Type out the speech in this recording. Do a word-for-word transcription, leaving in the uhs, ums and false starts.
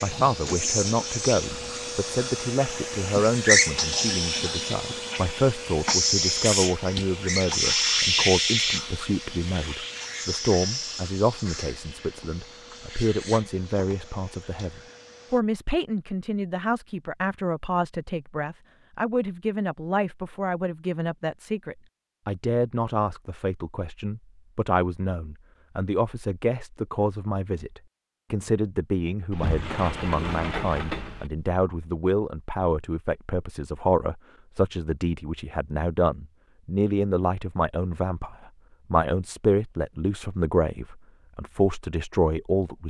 My father wished her not to go, but said that he left it to her own judgment and feelings to decide. My first thought was to discover what I knew of the murderer and cause instant pursuit to be made. The storm, as is often the case in Switzerland, appeared at once in various parts of the heaven. For Miss Peyton, continued the housekeeper after a pause to take breath, I would have given up life before I would have given up that secret. I dared not ask the fatal question, but I was known, and the officer guessed the cause of my visit. He considered the being whom I had cast among mankind, and endowed with the will and power to effect purposes of horror, such as the deed which he had now done, nearly in the light of my own vampire, my own spirit let loose from the grave, and forced to destroy all that was